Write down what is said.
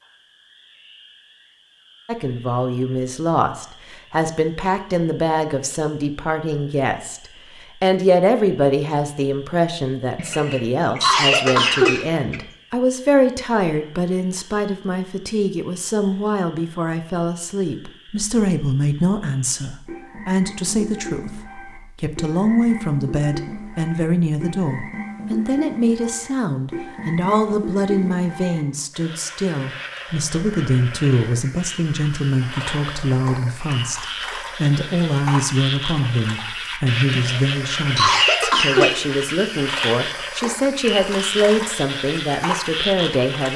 Second volume is lost, has been packed in the bag of some departing guest, and yet everybody has the impression that somebody else has read to the end. I was very tired, but in spite of my fatigue, it was some while before I fell asleep. Mr. Abel made no answer, and, to say the truth, kept a long way from the bed and very near the door. And then it made a sound, and all the blood in my veins stood still. Mr. Wickerdene, too, was a bustling gentleman who talked loud and fast, and all eyes were upon him, and he was very shabby. To what she was looking for, she said she had mislaid something that Mr. Paraday had